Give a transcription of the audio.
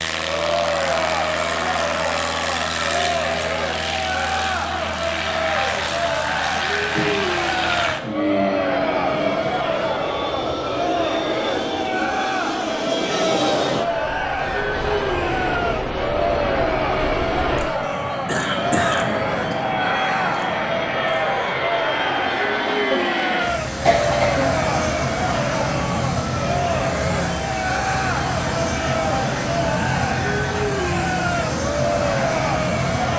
(no speech)